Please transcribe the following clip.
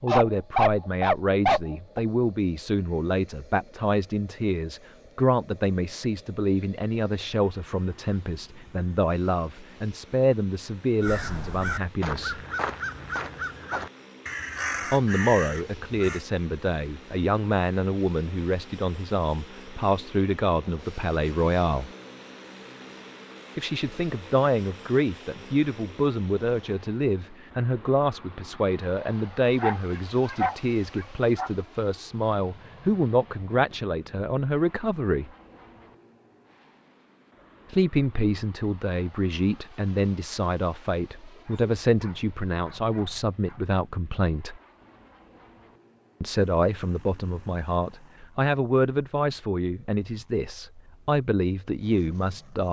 Although their pride may outrage thee, they will be, sooner or later, baptized in tears. Grant that they may cease to believe in any other shelter from the tempest than thy love, and spare them the severe lessons of unhappiness. On the morrow, a clear December day, a young man and a woman who rested on his arm passed through the garden of the Palais Royal. If she should think of dying of grief, that beautiful bosom would urge her to live, and her glass would persuade her, and the day when her exhausted tears give place to the first smile, who will not congratulate her on her recovery? Sleep in peace until day, Brigitte, and then decide our fate. Whatever sentence you pronounce, I will submit without complaint. Said I, from the bottom of my heart, I have a word of advice for you, and it is this: I believe that you must die.